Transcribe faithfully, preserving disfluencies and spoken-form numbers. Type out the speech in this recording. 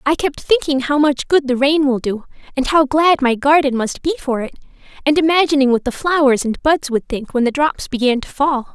I kept thinking how much good the rain will do, and how glad my garden must be for it, and imagining what the flowers and buds would think when the drops began to fall.